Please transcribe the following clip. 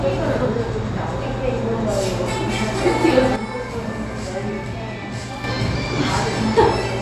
(no speech)